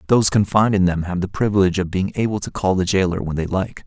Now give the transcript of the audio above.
Those confined in them have the privilege of being able to call the jailer when they like.